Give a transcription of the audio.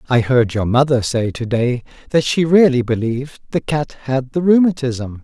I heard your mother say today that she really believed the cat had the rheumatism.